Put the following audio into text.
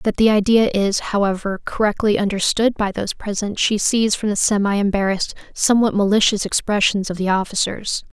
That the idea is, however, correctly understood by those present, she sees from the semi-embarrassed, somewhat malicious expressions of the officers.